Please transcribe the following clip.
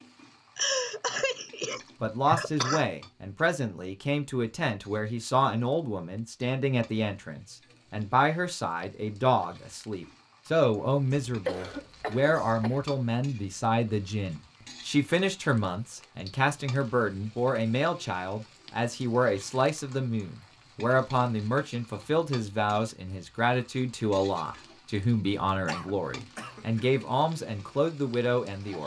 but lost his way, and presently came to a tent where he saw an old woman standing at the entrance, and by her side a dog asleep. So, O miserable, where are mortal men beside the jinn? She finished her months, and casting her burden, bore a male child, as he were a slice of the moon. Whereupon the merchant fulfilled his vows in his gratitude to Allah, to whom be honor and glory, and gave alms and clothed the widow and the orphan.